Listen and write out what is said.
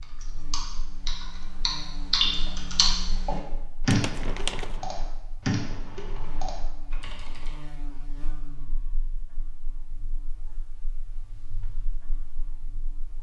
(no speech)